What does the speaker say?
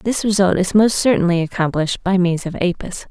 This result is most certainly accomplished by means of APIS.